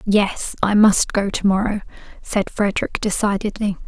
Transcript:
"Yes, I must go tomorrow," said Frederick decidedly.